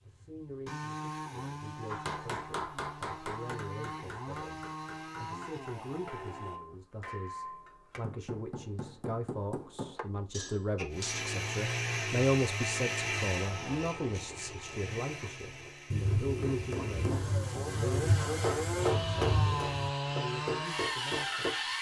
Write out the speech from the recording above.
The scenery is most appropriate for relation study, and to see a group of his novels, that is, Lancashire Witches, Guy Fawkes, The Manchester Rebels, etc., may almost be said to form a novelist's history of Lancashire, from the pilgrimage of